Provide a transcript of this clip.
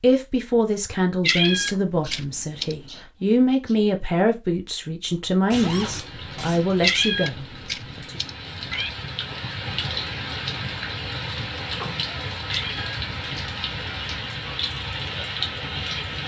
"If before this candle burns to the bottom," said he, "you make me a pair of boots reaching to my knees, I will let you go."